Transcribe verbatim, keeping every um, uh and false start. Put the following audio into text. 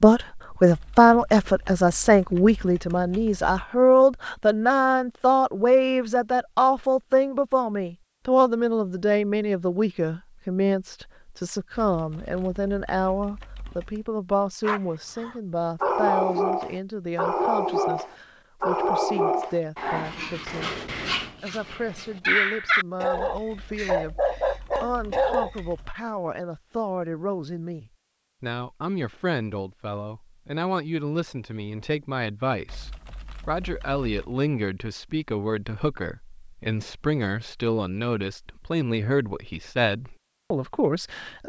But with a final effort, as I sank weakly to my knees, I hurled the nine thought waves at that awful thing before me. Toward the middle of the day, many of the weaker commenced to succumb, and within an hour the people of Barsoom were sinking by thousands into the unconsciousness which precedes death by quicksand. As I pressed her dear lips to mine, the old feeling of unconquerable power and authority rose in me. Now, I'm your friend, old fellow, and I want you to listen to me and take my advice. Roger Eliot lingered to speak a word to Hooker, and Springer, still unnoticed, plainly heard what he said. Well, of course,